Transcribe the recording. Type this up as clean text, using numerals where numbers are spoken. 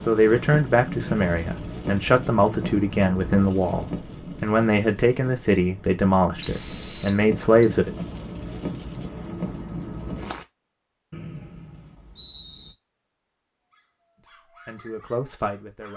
So they returned back to Samaria, and shut the multitude again within the wall. And when they had taken the city, they demolished it, and made slaves of it. And to a close fight with their